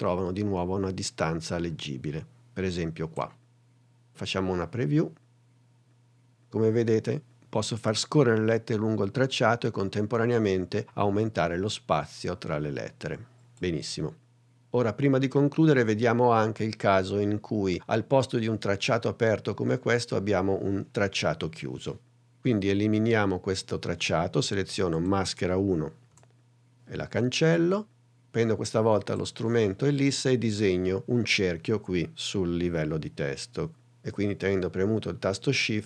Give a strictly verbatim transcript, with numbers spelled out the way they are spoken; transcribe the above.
trovano di nuovo una distanza leggibile, per esempio qua. Facciamo una preview. Come vedete posso far scorrere le lettere lungo il tracciato e contemporaneamente aumentare lo spazio tra le lettere. Benissimo. Ora, prima di concludere, vediamo anche il caso in cui al posto di un tracciato aperto come questo abbiamo un tracciato chiuso. Quindi eliminiamo questo tracciato, seleziono maschera uno e la cancello, prendo questa volta lo strumento ellisse e disegno un cerchio qui sul livello di testo. E quindi tenendo premuto il tasto Shift